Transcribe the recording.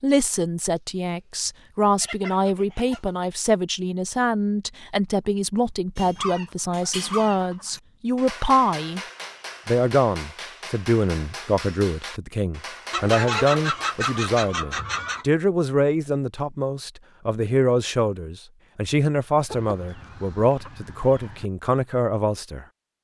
"Listen," said T. X., grasping an ivory paper knife savagely in his hand and tapping his blotting pad to emphasize his words. "You're a pie." "They are gone," said Duinan, Gawker Druid, to the king, "and I have done what you desired me." Deirdre was raised on the topmost of the heroes' shoulders, and she and her foster mother were brought to the court of King Connachar of Ulster.